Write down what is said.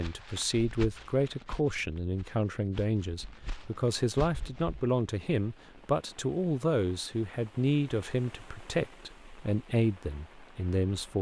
to proceed with greater caution in encountering dangers, because his life did not belong to him, but to all those who had need of him to protect and aid them in their misfortunes.